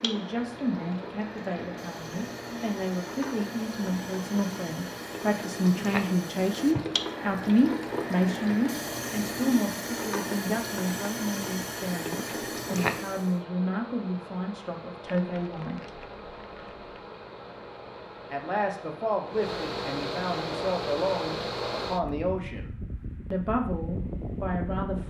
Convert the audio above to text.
He was just a man to captivate the party, and they were quickly intimate personal friends, practicing transmutation, alchemy, masonry, and still more particularly conducting a great many experiments on the Cardinal's remarkably fine stock of Tokay wine. At last the fog lifted, and he found himself alone upon the ocean. Above all, by a rather